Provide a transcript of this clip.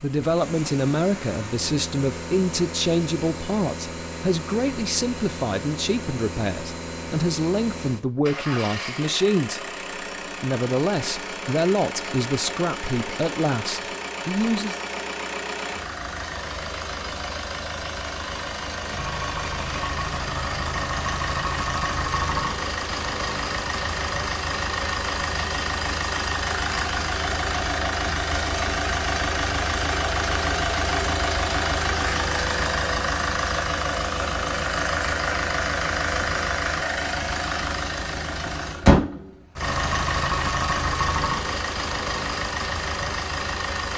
The development in America of the system of interchangeable parts has greatly simplified and cheapened repairs and has lengthened the working life of machines. Nevertheless, their lot is the scrap heap at last. The users